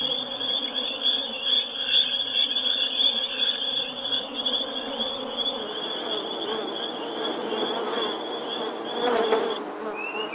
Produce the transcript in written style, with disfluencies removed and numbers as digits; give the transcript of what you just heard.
(no speech)